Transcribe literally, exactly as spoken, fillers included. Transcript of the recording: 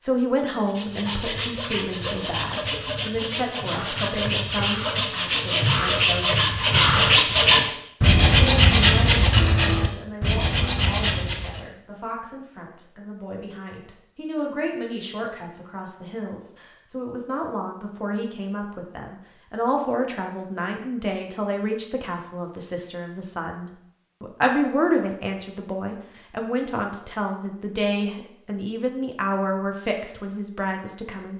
So he went home and put some food into a bag, and then set forth, hoping that some accident might throw him into it. There came riding up the stairs, and they walked on all the way together, the Fox in front and the boy behind. He knew a great many short cuts across the hills, so it was not long before he came up with them, and all four travelled night and day till they reached the castle of the Sister of the Sun. "Every word of it," answered the boy, and went on to tell that the day and even the hour were fixed when his bride was to come and